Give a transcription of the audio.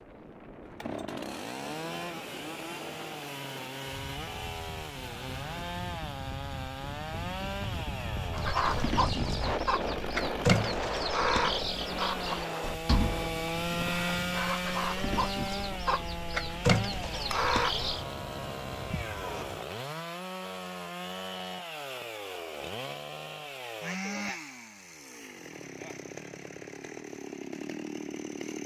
(no speech)